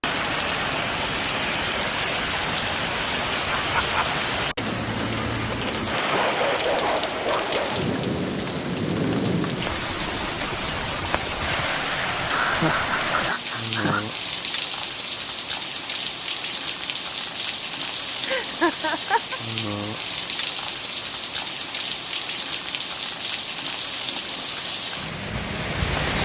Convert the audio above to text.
(no speech)